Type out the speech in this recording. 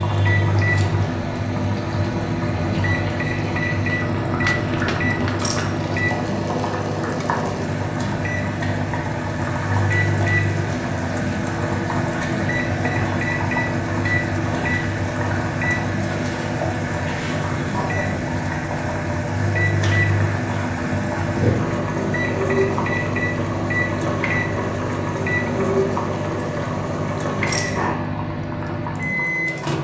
(no speech)